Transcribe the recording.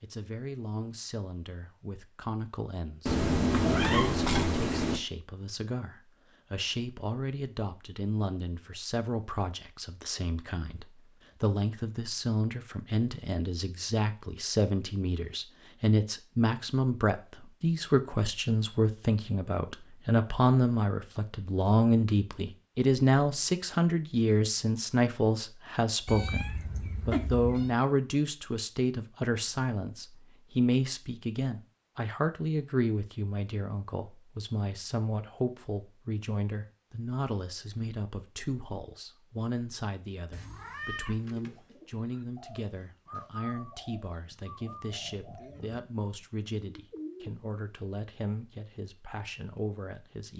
It's a very long cylinder with conical ends. When closed, it takes the shape of a cigar, a shape already adopted in London for several projects of the same kind. The length of this cylinder from end to end is exactly 70 meters, and its maximum breadth. These were questions worth thinking about, and upon them I reflected long and deeply. It is now 600 years since Sneffels has spoken, but though now reduced to a state of utter silence, he may speak again. "I heartily agree with you, my dear uncle," was my somewhat hopeful rejoinder. The Nautilus is made up of two hulls, one inside the other. Between them, joining them together, are iron T-bars that give this ship the utmost rigidity, in order to let him get his passion over at his